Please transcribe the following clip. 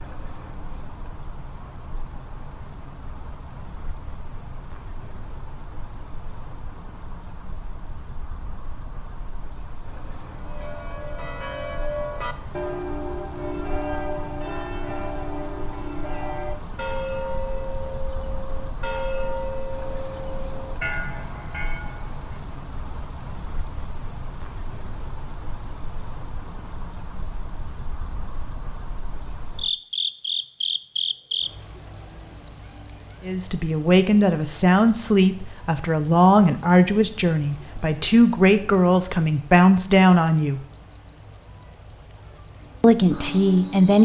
Is to be awakened out of a sound sleep after a long and arduous journey by two great girls coming bounce down on you. Elegant tea, and then